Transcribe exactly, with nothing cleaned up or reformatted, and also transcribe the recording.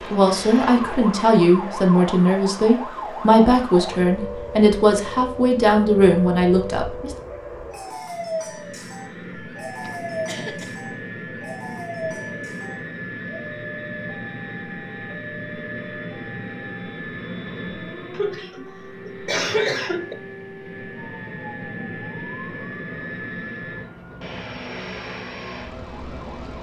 Well, sir, I couldn't tell you, said Morton nervously. My back was turned, and it was halfway down the room when I looked up.